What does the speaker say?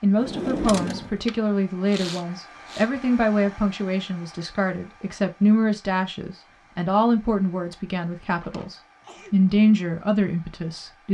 In most of her poems, particularly the later ones, everything by way of punctuation was discarded, except numerous dashes, and all important words began with capitals. In Danger, Other Impetus